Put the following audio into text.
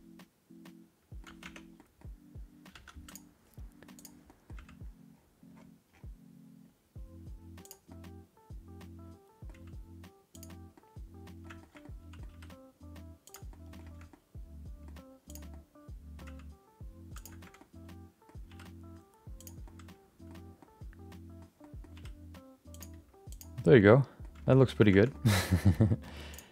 There you go. That looks pretty good.